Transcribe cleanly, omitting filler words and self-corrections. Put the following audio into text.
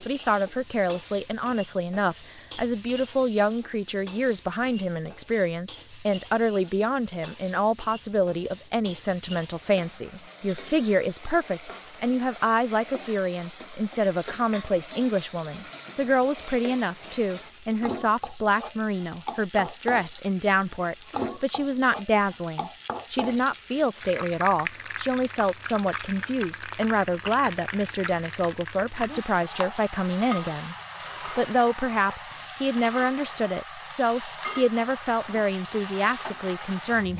but he thought of her carelessly and honestly enough, as a beautiful young creature years behind him in experience, and utterly beyond him in all possibility of any sentimental fancy. "Your figure is perfect, and you have eyes like a Syrian, instead of a commonplace Englishwoman." The girl was pretty enough, too, in her soft black merino, her best dress in Downport, but she was not dazzling. She did not feel stately at all. She only felt somewhat confused, and rather glad that Mr. Dennis Oglethorpe had surprised her by coming in again. But though, perhaps, he had never understood it, so he had never felt very enthusiastically concerning